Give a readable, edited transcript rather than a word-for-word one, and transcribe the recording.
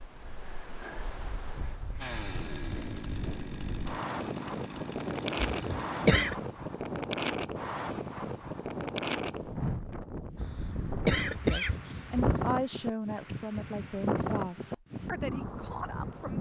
And his eyes shone out from it like burning stars. Or that he caught up from